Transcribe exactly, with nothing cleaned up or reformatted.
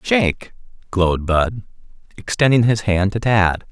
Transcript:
Shake, glowed Bud, extending his hand to Tad.